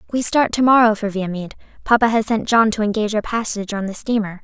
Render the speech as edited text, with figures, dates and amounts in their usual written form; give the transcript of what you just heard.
We start tomorrow for Viamede. Papa has sent John to engage our passage on the steamer.